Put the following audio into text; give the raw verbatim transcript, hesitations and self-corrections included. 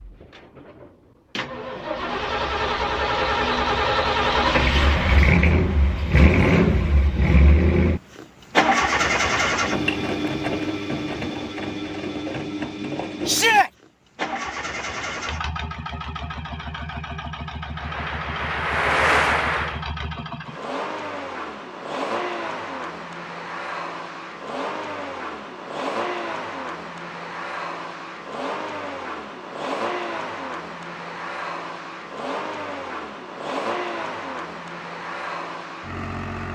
(no speech)